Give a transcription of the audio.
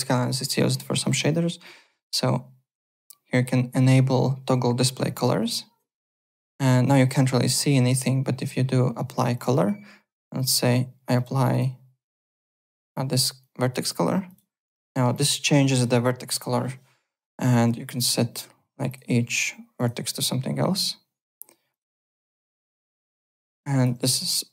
Scala is used for some shaders. So here you can enable toggle display colors. And now you can't really see anything, but if you do apply color, let's say I apply this vertex color. Now this changes the vertex color, and you can set like each vertex to something else. And this is